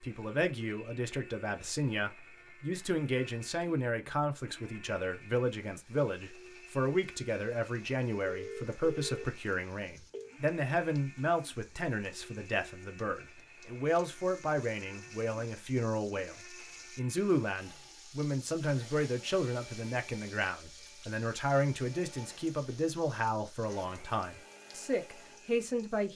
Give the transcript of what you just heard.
People of Egyu, a district of Abyssinia, used to engage in sanguinary conflicts with each other, village against village, for a week together every January for the purpose of procuring rain. Then the heaven melts with tenderness for the death of the bird. It wails for it by raining, wailing a funeral wail. In Zululand, women sometimes bury their children up to the neck in the ground, and then retiring to a distance keep up a dismal howl for a long time. Sick, hastened by